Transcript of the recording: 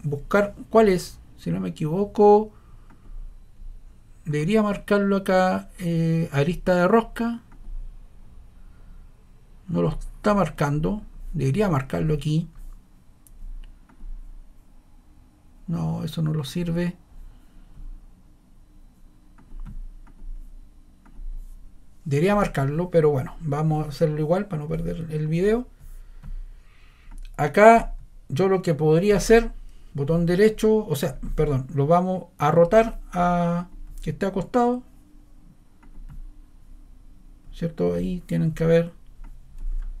buscar cuál es, si no me equivoco, debería marcarlo acá, arista de rosca. No lo está marcando, debería marcarlo aquí. No, eso no lo sirve. Debería marcarlo, pero bueno, vamos a hacerlo igual para no perder el video. Acá yo lo que podría hacer, botón derecho, o sea, perdón, lo vamos a rotar a que esté acostado, ¿cierto? Ahí tienen que haber